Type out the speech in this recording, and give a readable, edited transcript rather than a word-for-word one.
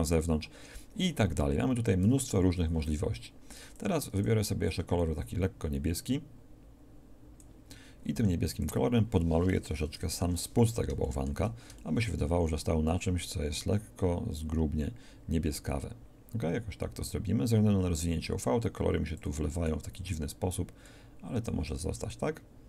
na zewnątrz i tak dalej. Mamy tutaj mnóstwo różnych możliwości. Teraz wybiorę sobie jeszcze kolor taki lekko niebieski i tym niebieskim kolorem podmaluję troszeczkę sam spód tego bałwanka, aby się wydawało, że stał na czymś, co jest lekko, zgrubnie niebieskawe. Okay, jakoś tak to zrobimy. Ze względu na rozwinięcie UV te kolory mi się tu wlewają w taki dziwny sposób, ale to może zostać tak.